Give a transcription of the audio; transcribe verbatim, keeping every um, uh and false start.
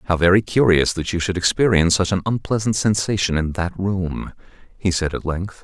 "How very curious that you should experience such an unpleasant sensation in that room," he said at length.